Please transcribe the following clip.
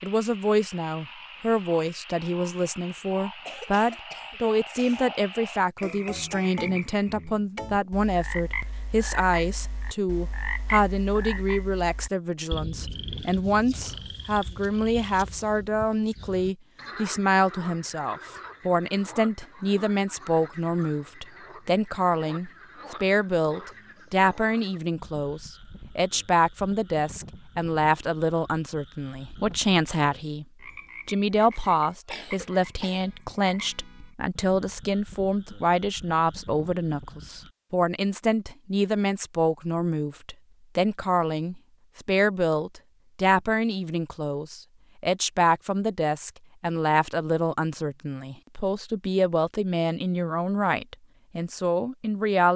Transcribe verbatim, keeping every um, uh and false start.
It was a voice now, her voice that he was listening for, but, though it seemed that every faculty was strained and intent upon that one effort, his eyes, too, had in no degree relaxed their vigilance, and once, half grimly, half sardonically, he smiled to himself. For an instant, neither man spoke nor moved. Then Carling, spare-built, dapper in evening clothes, edged back from the desk and laughed a little uncertainly. What chance had he? Jimmie Dale paused, his left hand clenched until the skin formed whitish knobs over the knuckles. For an instant, neither man spoke nor moved. Then Carling, spare-built, dapper in evening clothes, edged back from the desk and laughed a little uncertainly. Supposed to be a wealthy man in your own right, and so, in reality,